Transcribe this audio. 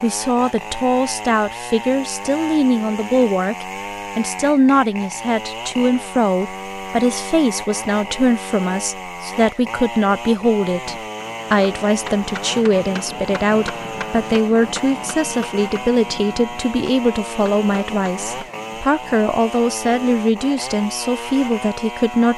We saw the tall, stout figure still leaning on the bulwark and still nodding his head to and fro, but his face was now turned from us so that we could not behold it. I advised them to chew it and spit it out, but they were too excessively debilitated to be able to follow my advice. Parker, although sadly reduced and so feeble that he could not